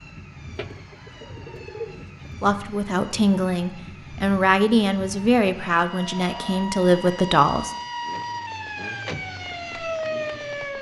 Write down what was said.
left without tingling, and Raggedy Ann was very proud when Jeanette came to live with the dolls.